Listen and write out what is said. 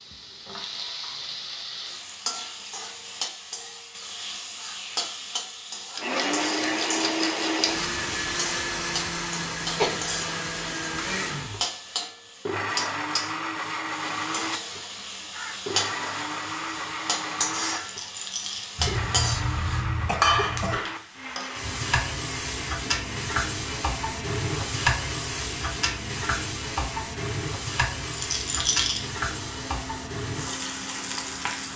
(no speech)